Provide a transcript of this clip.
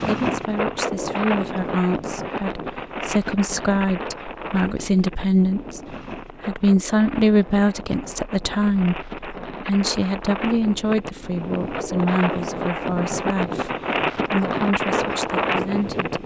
Evidence by which this view of her aunt's had circumscribed Margaret's independence had been silently rebelled against at the time, and she had doubly enjoyed the free walks and rambles of a forest life, and the contrast which they presented